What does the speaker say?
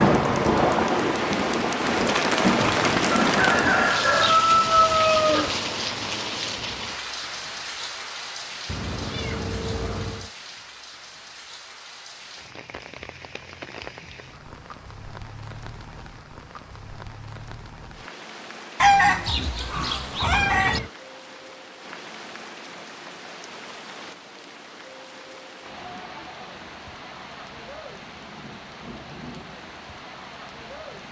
(no speech)